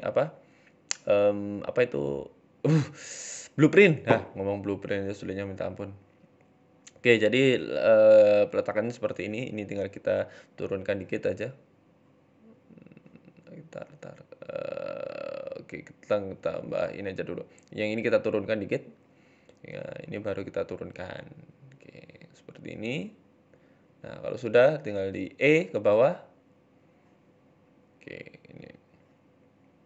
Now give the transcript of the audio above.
apa itu, blueprint. Nah, ngomong blueprint ya sulitnya minta ampun. Oke, jadi peletakannya seperti ini. Ini tinggal kita turunkan dikit aja. Oke, kita tambah ini aja dulu. Yang ini kita turunkan dikit. Ya, ini baru kita turunkan. Oke, seperti ini. Nah, kalau sudah tinggal di E ke bawah. Oke, ini.